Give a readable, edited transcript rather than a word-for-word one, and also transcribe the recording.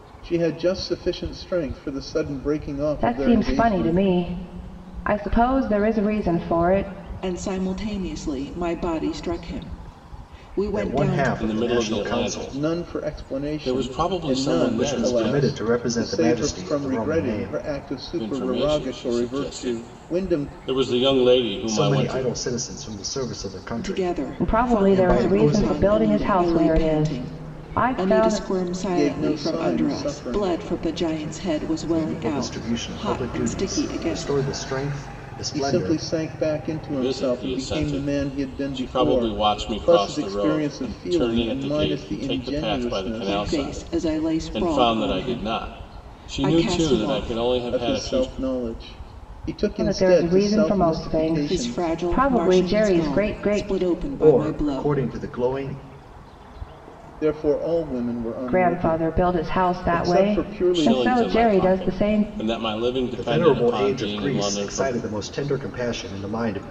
She had just sufficient strength for the sudden breaking off of their engagement. That seems funny to me. I suppose there is a reason for it. And simultaneously, my body struck him. We went down in the middle of the council. None for explanation. There was probably someone that was permitted to represent the majesty from regretting her act of supererogatory virtue. Wyndham. There was the young lady whom I went to. So many idle citizens from the service of their country. Together. And probably there was a reason for building his house where it is. Anita squirmed silently from under us. Blood from the giant's head was welling out, hot and sticky against the strength. He simply sank back into himself and became the man he had been before. She probably watched me cross the road and turn in at the gate and take the path by the canal side, and found that I did not. She knew too that I could only have had a self-knowledge. He took instead the reason for most things. His fragile, probably Jerry's great split open by my blow. According to the glowing. Therefore, all women were grandfather built his house that way, and so Jerry does the same. And that my living depended upon being in London. Excited the most tender compassion in the mind of